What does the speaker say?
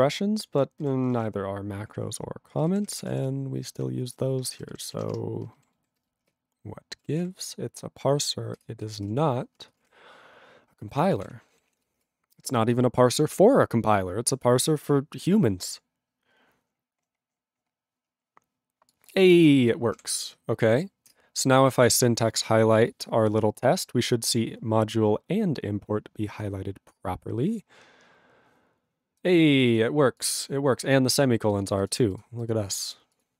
expressions, but neither are macros or comments, and we still use those here. So what gives? It's a parser. It is not a compiler. It's not even a parser for a compiler. It's a parser for humans. Hey, it works. Okay. So now if I syntax highlight our little test, we should see module and import be highlighted properly. Hey, it works. It works. And the semicolons are too. Look at us.